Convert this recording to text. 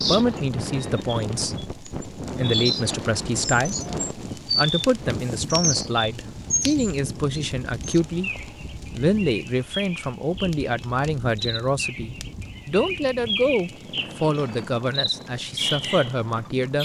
Permit me to seize the points in the late Mr. Presti style and to put them in the strongest light. Feeling his position acutely, Lindley refrained from openly admiring her generosity. "Don't let her go," followed the governess as she suffered her martyrdom.